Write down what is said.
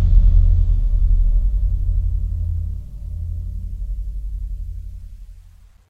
(no speech)